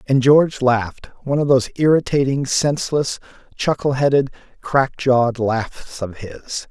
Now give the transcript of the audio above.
And George laughed, one of those irritating, senseless, chuckle-headed, crack-jawed laughs of his.